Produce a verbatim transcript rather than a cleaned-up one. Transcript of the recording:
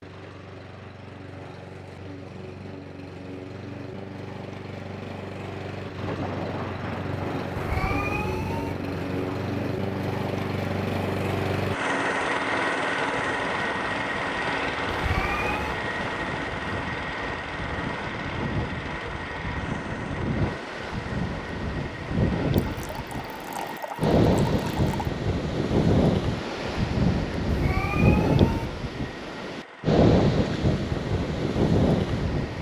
(no speech)